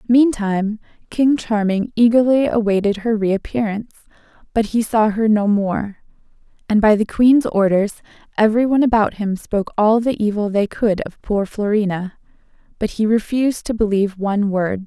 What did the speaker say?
Meantime, King Charming eagerly awaited her reappearance, but he saw her no more, and by the queen's orders, everyone about him spoke all the evil they could of poor Florina, but he refused to believe one word.